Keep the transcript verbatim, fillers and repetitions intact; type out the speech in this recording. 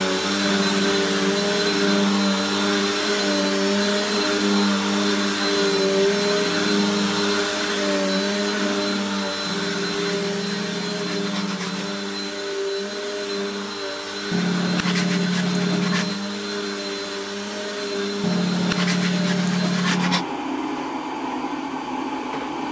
(no speech)